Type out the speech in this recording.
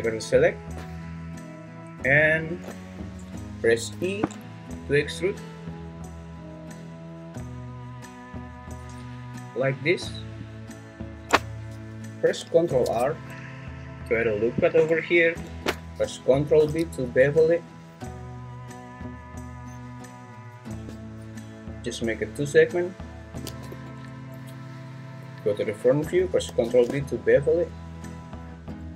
I'm going to select and press E to extrude like this. Press Ctrl R to add a loop cut over here. Press Ctrl B to bevel it. Just make it 2 segment. Go to the front view, press Ctrl B to bevel it.